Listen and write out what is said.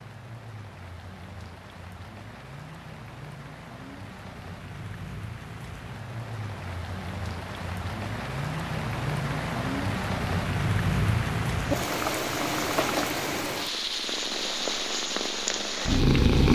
(no speech)